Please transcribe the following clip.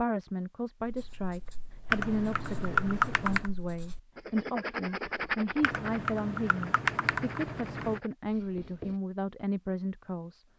embarrassment caused by the strike had been an obstacle in Mr. Thornton's way, and often, when his eye fell on Higgins, he could have spoken angrily to him without any present cause,